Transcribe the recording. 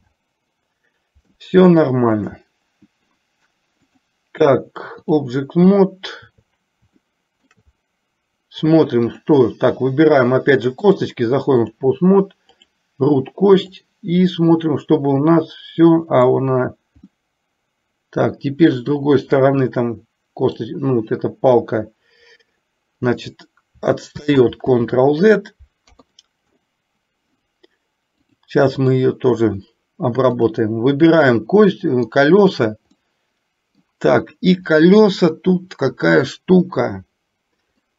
Все нормально. Так, Object Mode. Смотрим, что. Так, выбираем опять же косточки, заходим в Post Mode, Root кость и смотрим, чтобы у нас все. Так, теперь с другой стороны там косточка, ну вот эта палка, значит, отстает Ctrl-Z. Сейчас мы ее тоже обработаем. Выбираем кость, колеса. Так, и колеса тут какая штука.